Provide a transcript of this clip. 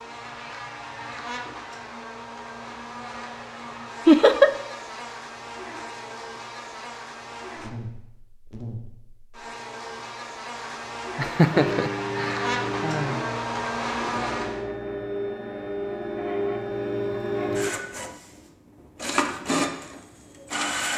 (no speech)